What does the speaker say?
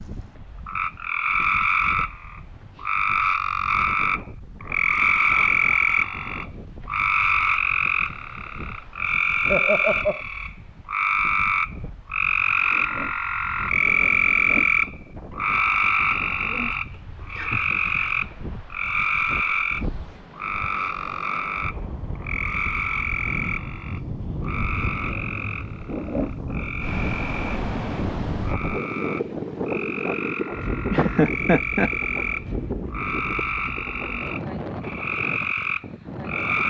(no speech)